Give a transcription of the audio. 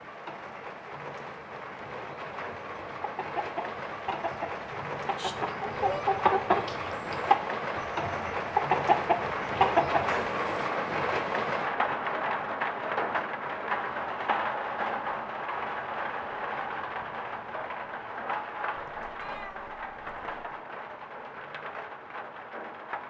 (no speech)